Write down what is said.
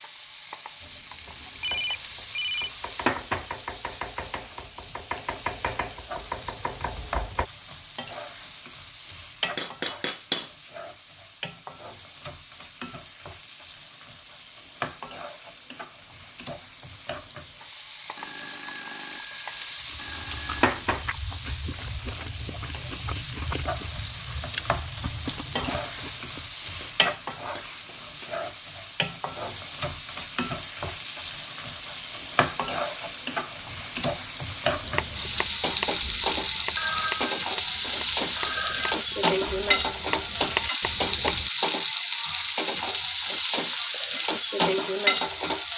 Lagay ko na.